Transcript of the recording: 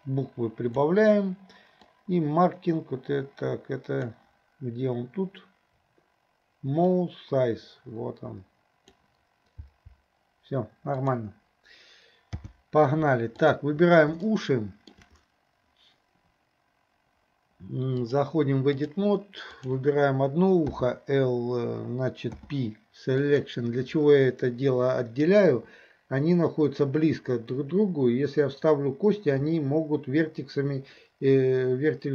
буквы прибавляем. И маркинг, вот это где он тут? Mouse size. Вот он. Все, нормально. Погнали. Так, выбираем уши. Заходим в Edit Mode. Выбираем одно ухо. L, значит, P Selection. Для чего я это дело отделяю? Они находятся близко друг к другу. Если я вставлю кости, они могут вертексами